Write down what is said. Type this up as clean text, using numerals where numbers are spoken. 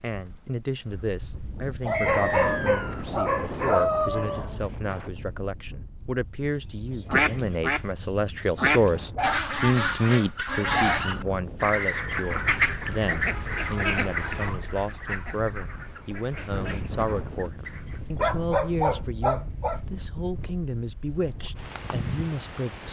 And, in addition to this, everything forgotten and perceived before presented itself now to his recollection. What appears to you to emanate from a celestial source seems to me to proceed from one far less pure. Then, thinking that his son was lost to him forever, he went home and sorrowed for him. "In 12 years for you, this whole kingdom is bewitched, and you must break the